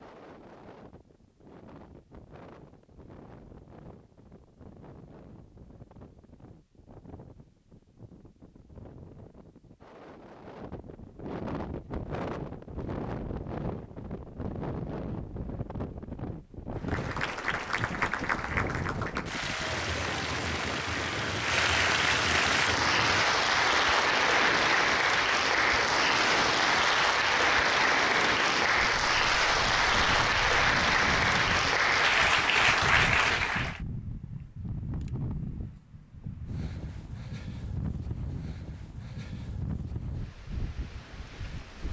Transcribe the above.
(no speech)